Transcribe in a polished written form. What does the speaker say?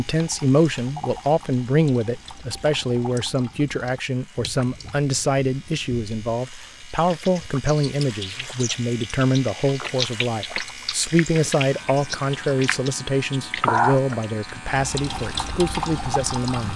Intense emotion will often bring with it, especially where some future action or some undecided issue is involved, powerful, compelling images which may determine the whole course of life, sweeping aside all contrary solicitations to the will by their capacity for exclusively possessing the mind.